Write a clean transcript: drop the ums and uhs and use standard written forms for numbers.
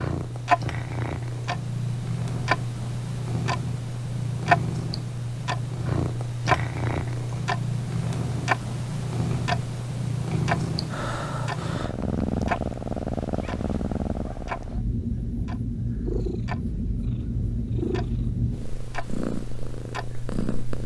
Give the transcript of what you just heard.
(no speech)